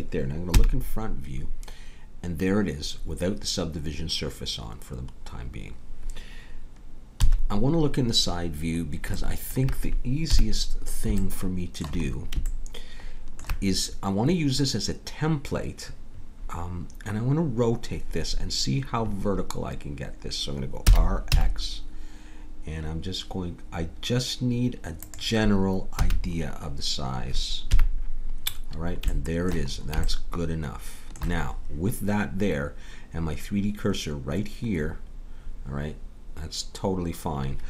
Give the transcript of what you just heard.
there. And I'm going to look in front view, and there it is without the subdivision surface on for the time being. I want to look in the side view because I think the easiest thing for me to do is I want to use this as a template, and I want to rotate this and see how vertical I can get this. So I'm going to go RX, and I just need a general idea of the size. All right, and there it is, and that's good enough. Now, with that there, and my 3D cursor right here, all right, that's totally fine.